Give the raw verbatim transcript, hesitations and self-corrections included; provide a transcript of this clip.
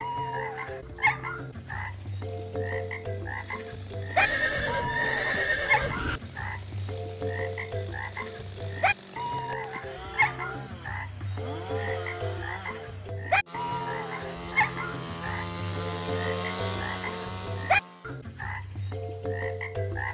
(no speech)